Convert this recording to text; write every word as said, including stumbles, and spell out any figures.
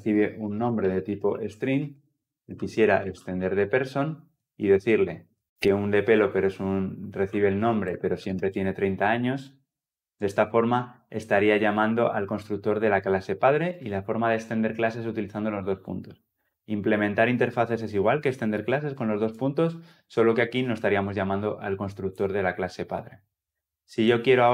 recibe un nombre de tipo string y quisiera extender de person y decirle que un developer es un, recibe el nombre pero siempre tiene treinta años, de esta forma estaría llamando al constructor de la clase padre y la forma de extender clases utilizando los dos puntos. Implementar interfaces es igual que extender clases con los dos puntos, solo que aquí no estaríamos llamando al constructor de la clase padre. Si yo quiero ahora